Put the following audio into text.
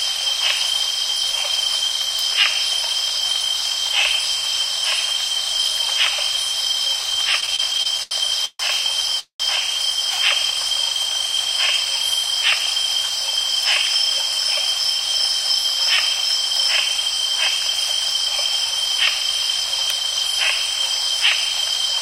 (no speech)